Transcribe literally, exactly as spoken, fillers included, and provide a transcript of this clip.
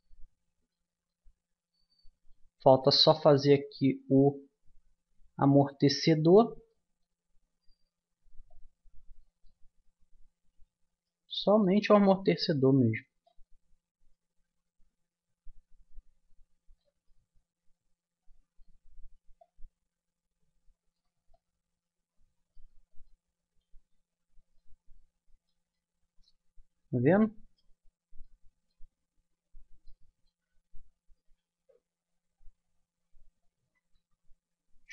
Falta só fazer aqui o amortecedor. Somente o amortecedor mesmo. Tá vendo?